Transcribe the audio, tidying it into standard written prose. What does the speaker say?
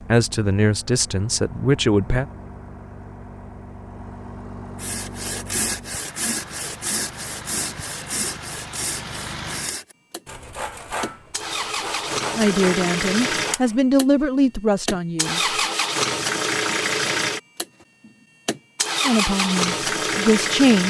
As to the nearest distance at which it would pass, my dear Danton, has been deliberately thrust on you. And upon you, this chain